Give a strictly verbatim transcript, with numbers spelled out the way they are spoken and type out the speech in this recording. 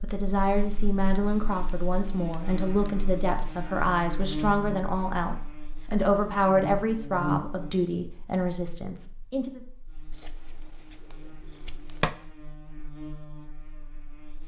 But the desire to see Magdalen Crawford once more and to look into the depths of her eyes was stronger than all else, and overpowered every throb of duty and resistance. Into the